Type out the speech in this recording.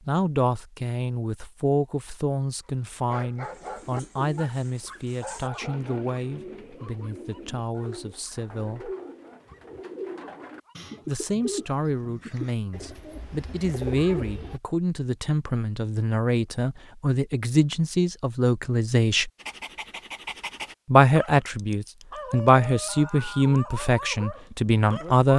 Now doth Cain with fork of thorns confine, on either hemisphere touching the wave beneath the towers of Seville. The same story route remains, but it is varied according to the temperament of the narrator or the exigencies of localization. By her attributes, and by her superhuman perfection to be none other